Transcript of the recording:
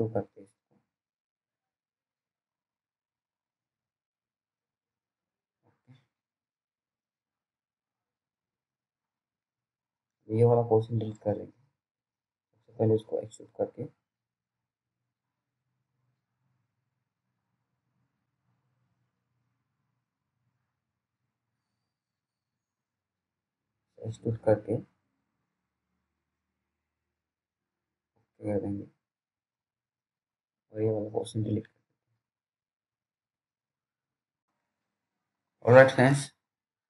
करते हैं इसको। ये वाला पोर्शन डिलीट कर लेंगे। सबसे पहले इसको एक्सट्रूड करके कर देंगे और ये वाला पोर्शन डिलीट कर देंगे। Alright friends,